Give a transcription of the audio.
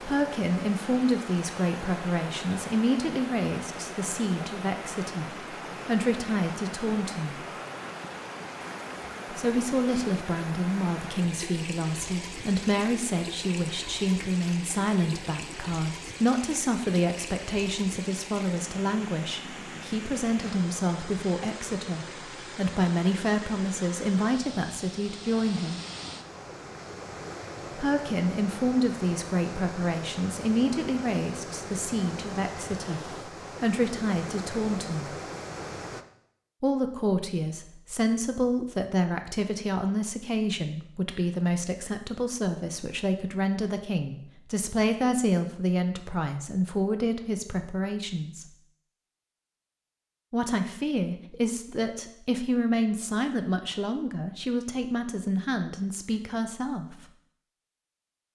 Perkin, informed of these great preparations, immediately raised the siege of Exeter and retired to Taunton. So we saw little of Brandon while the king's fever lasted, and Mary said she wished she had remained silent about the cards, not to suffer the expectations of his followers to languish. He presented himself before Exeter, and by many fair promises invited that city to join him. Perkin, informed of these great preparations, immediately raised the siege of Exeter and retired to Taunton. All the courtiers, sensible that their activity on this occasion would be the most acceptable service which they could render the king, displayed their zeal for the enterprise and forwarded his preparations. What I fear is that if he remains silent much longer, she will take matters in hand and speak herself.